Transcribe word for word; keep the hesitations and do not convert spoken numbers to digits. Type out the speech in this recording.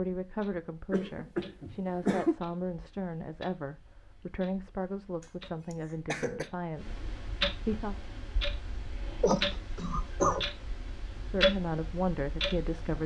already recovered her composure. She now sat somber and stern as ever, returning Spargo's look with something of indifferent defiance. He thought a certain amount of wonder that he had discovered